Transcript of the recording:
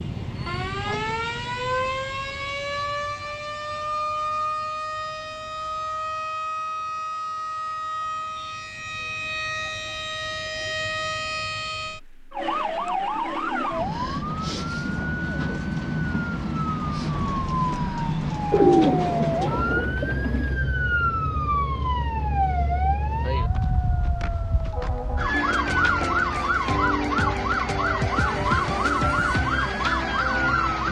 (no speech)